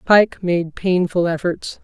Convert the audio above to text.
Pike made painful efforts